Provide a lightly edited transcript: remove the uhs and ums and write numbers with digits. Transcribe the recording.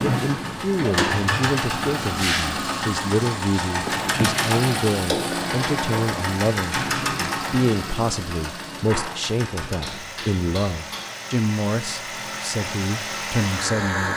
What inferior can she even to think of Ruby, his little Ruby, his own girl, entertaining and loving, being possibly most shameful fact, in love? Jim Morris, said he, turning suddenly